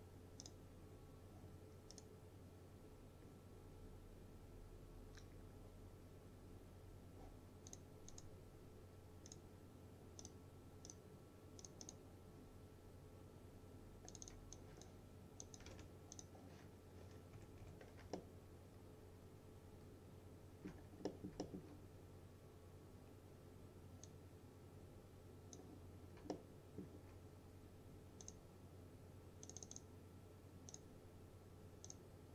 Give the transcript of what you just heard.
(no speech)